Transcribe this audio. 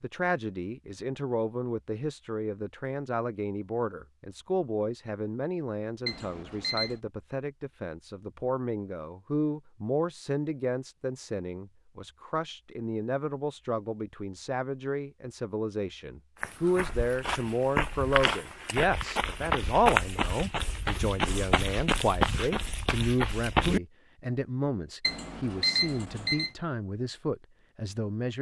The tragedy is interwoven with the history of the Trans-Allegheny border, and schoolboys have in many lands and tongues recited the pathetic defense of the poor Mingo, who, more sinned against than sinning, was crushed in the inevitable struggle between savagery and civilization. Who is there to mourn for Logan? Yes, but that is all I know, rejoined the young man quietly. He moved rapidly, and at moments he was seen to beat time with his foot, as though measuring